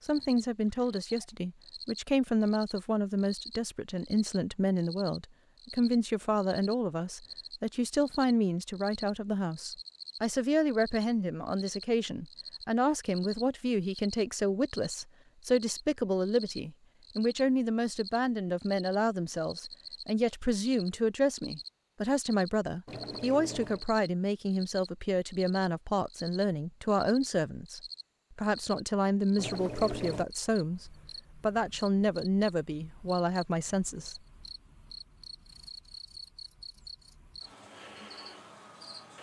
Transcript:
Some things have been told us yesterday, which came from the mouth of one of the most desperate and insolent men in the world, convince your father and all of us that you still find means to write out of the house. I severely reprehend him on this occasion, and ask him with what view he can take so witless, so despicable a liberty, in which only the most abandoned of men allow themselves, and yet presume to address me. But as to my brother, he always took a pride in making himself appear to be a man of parts and learning to our own servants. Perhaps not till I am the miserable property of that Soames, but that shall never, never be while I have my senses.